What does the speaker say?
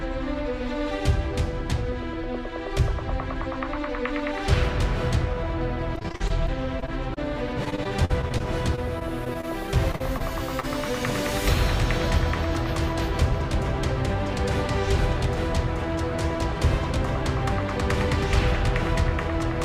(no speech)